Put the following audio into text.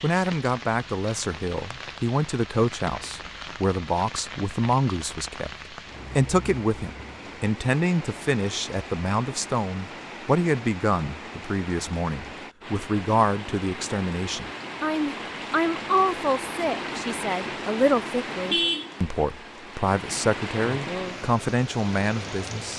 When Adam got back to Lesser Hill, he went to the coach house, where the box with the mongoose was kept, and took it with him, intending to finish at the mound of stone what he had begun the previous morning with regard to the extermination. I'm awful sick, she said, a little thickly. Import, private secretary, confidential man of business,